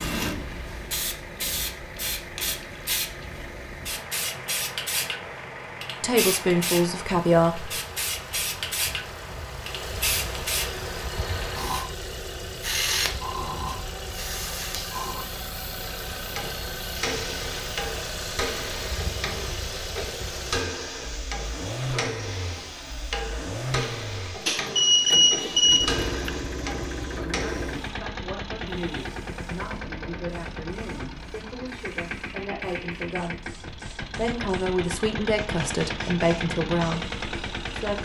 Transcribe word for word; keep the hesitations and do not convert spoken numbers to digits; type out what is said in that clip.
Tablespoonfuls of caviar. Then cover with a sweetened egg custard and bake until brown.